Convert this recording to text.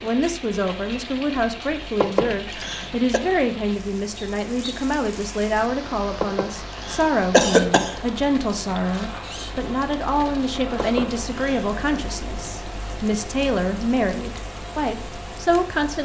When this was over, Mr. Woodhouse gratefully observed, "It is very kind of you, Mr. Knightley, to come out at this late hour to call upon us." Sorrow came, a gentle sorrow, but not at all in the shape of any disagreeable consciousness. Miss Taylor married. Wife. So constantly